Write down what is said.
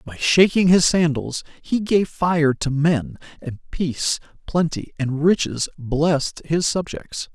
By shaking his sandals, he gave fire to men, and peace, plenty, and riches blessed his subjects.